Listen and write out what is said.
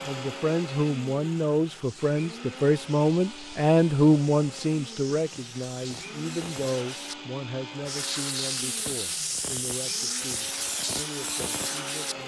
of the friends whom one knows for friends the first moment, and whom one seems to recognize even though one has never seen them before in the rest of the